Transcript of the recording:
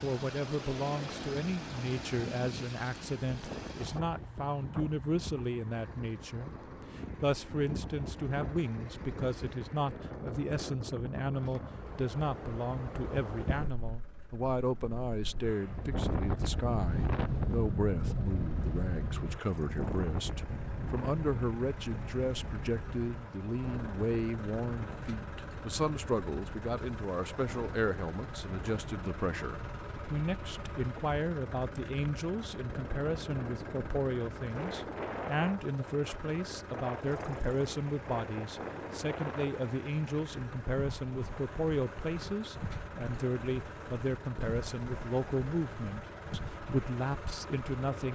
for whatever belongs to any nature as an accident is not found universally in that nature. Thus, for instance, to have wings, because it is not of the essence of an animal, does not belong to every animal. The wide open eyes stared fixedly at the sky. No breath moved the rags which covered her breast. From under her wretched dress projected the lean, wave-worn feet. With some struggles we got into our special air helmets and adjusted the pressure. We next inquire about the angels in comparison with corporeal things, and, in the first place, about their comparison with bodies, secondly, of the angels in comparison with corporeal places, and thirdly, of their comparison with local movement. Would lapse into nothing